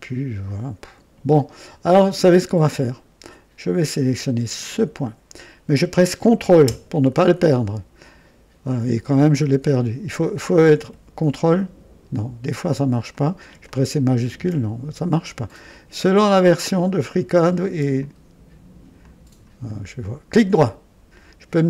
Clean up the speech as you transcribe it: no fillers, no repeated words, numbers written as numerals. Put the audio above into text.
plus, voilà. Bon, alors vous savez ce qu'on va faire. Je vais sélectionner ce point. Mais je presse CTRL pour ne pas le perdre. Voilà, et quand même, je l'ai perdu. Il faut être CTRL. Non, des fois, ça ne marche pas. Je presse majuscule. Non, ça ne marche pas. Selon la version de FreeCAD et... je vois. Clic droit. Je peux